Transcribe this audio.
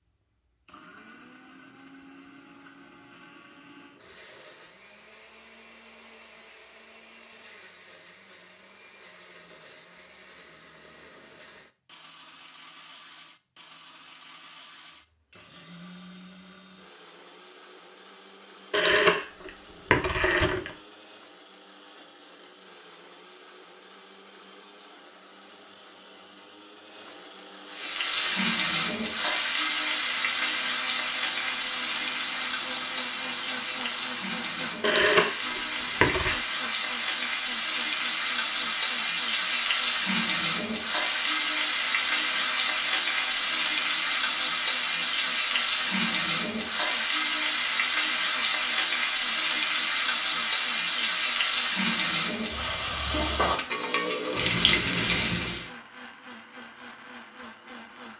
(no speech)